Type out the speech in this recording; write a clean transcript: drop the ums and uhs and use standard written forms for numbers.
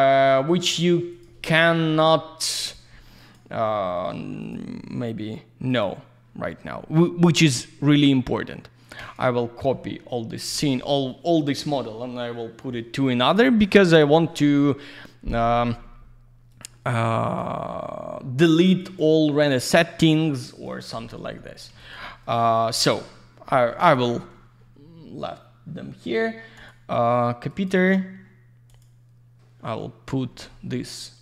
which you cannot maybe know right now, which is really important. I will copy all this scene, all this model, and I will put it to another, because I want to delete all render settings or something like this. So I will left them here. Computer, I'll put this